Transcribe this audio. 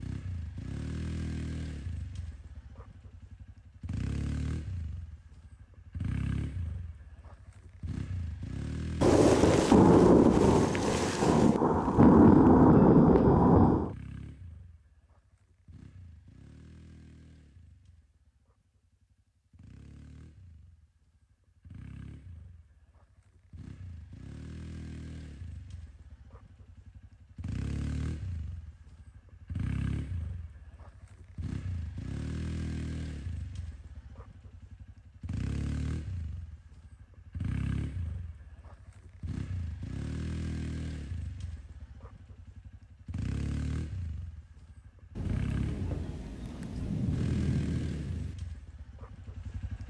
(no speech)